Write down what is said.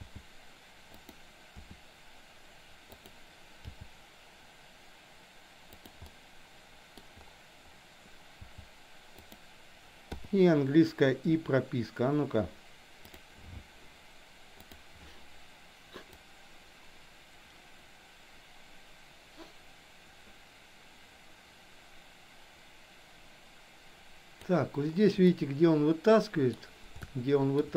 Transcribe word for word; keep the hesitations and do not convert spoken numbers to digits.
И английская и прописка. А ну-ка. Так, вот здесь видите, где он вытаскивает, где он вытаскивает.